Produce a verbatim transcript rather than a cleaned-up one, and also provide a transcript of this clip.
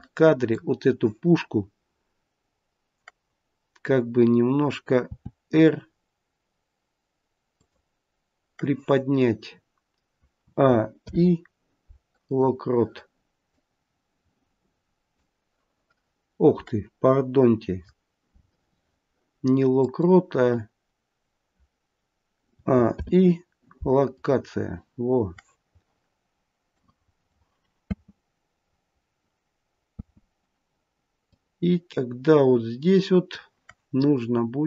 кадре вот эту пушку как бы немножко R приподнять. А и локрот. Ох ты, пардоньте. Не локрот, а А и локация. Во. И тогда вот здесь вот нужно будет